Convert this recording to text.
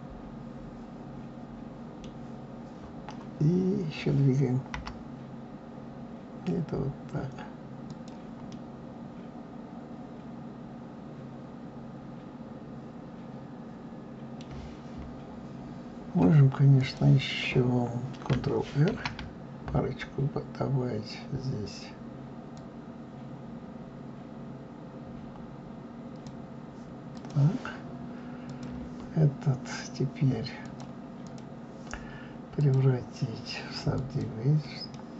И еще двигаем. Это вот так. Можем, конечно, еще Ctrl-R, парочку добавить здесь. Так. Этот теперь превратить в Subdivision.